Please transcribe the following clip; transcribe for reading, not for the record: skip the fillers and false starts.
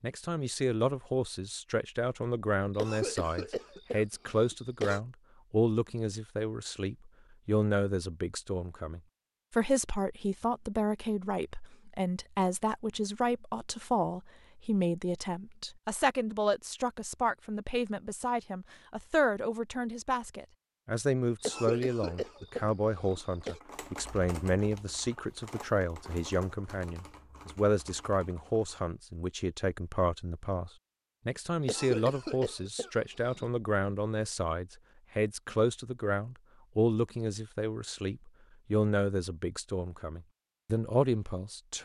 Next time you see a lot of horses stretched out on the ground on their sides, heads close to the ground, all looking as if they were asleep, you'll know there's a big storm coming. For his part, he thought the barricade ripe, and as that which is ripe ought to fall, he made the attempt. A second bullet struck a spark from the pavement beside him. A third overturned his basket. As they moved slowly along, the cowboy horse hunter explained many of the secrets of the trail to his young companion, as well as describing horse hunts in which he had taken part in the past. Next time you see a lot of horses stretched out on the ground on their sides, heads close to the ground, all looking as if they were asleep, you'll know there's a big storm coming. With an odd impulse,